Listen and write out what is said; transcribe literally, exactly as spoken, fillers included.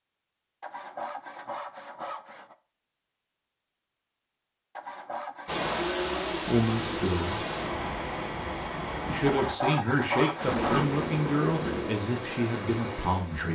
Almost good. You should have seen her shake the prim-looking girl as if she had been a palm tree.